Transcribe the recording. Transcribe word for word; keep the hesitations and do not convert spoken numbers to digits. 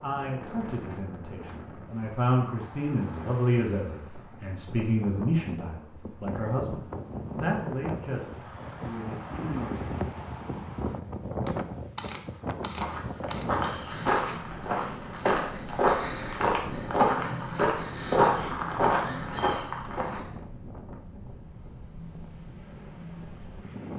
I accepted his invitation, and I found Christine as lovely as ever, and speaking the Venetian dialect, like her husband. That Lady Chesney, who is a keen Yorkshireman.